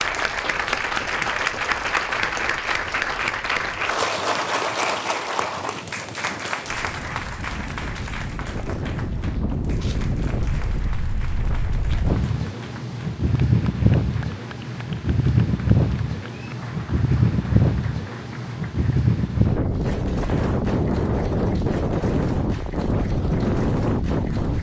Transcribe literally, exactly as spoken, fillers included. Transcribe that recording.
(no speech)